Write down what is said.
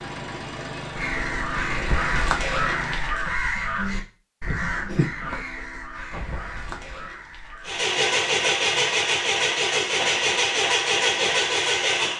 (no speech)